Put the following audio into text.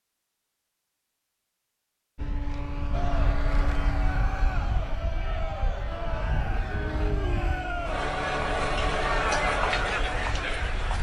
(no speech)